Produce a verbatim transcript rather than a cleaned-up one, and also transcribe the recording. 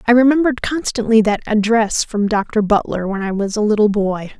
I remembered constantly that address from Doctor Butler when I was a little boy.